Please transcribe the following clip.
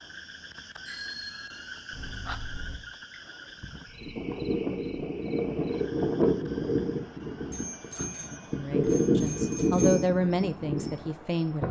Great questions. Although there were many things that he fain would